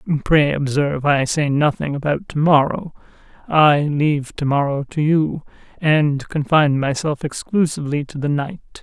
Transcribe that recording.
Pray observe, I say nothing about tomorrow. I leave tomorrow to you, and confine myself exclusively to the night.